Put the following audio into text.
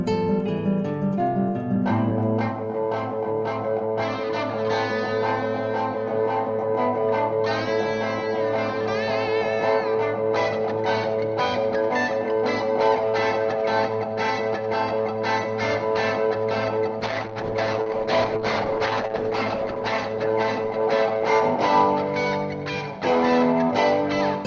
(no speech)